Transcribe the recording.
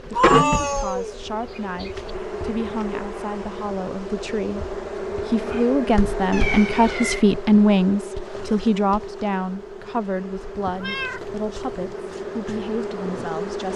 the tree caused sharp knives to be hung outside the hollow of the tree. He flew against them and cut his feet and wings till he dropped down, covered with blood. Little puppets who behaved themselves just